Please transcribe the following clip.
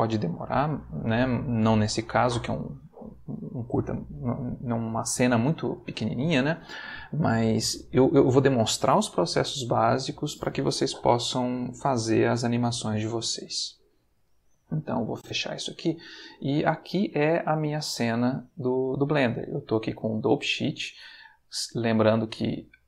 pode demorar, né? Não nesse caso, que é um curta, uma cena muito pequenininha, né? Mas eu vou demonstrar os processos básicos para que vocês possam fazer as animações de vocês. Então eu vou fechar isso aqui, e aqui é a minha cena do Blender. Eu estou aqui com o Dope Sheet, lembrando que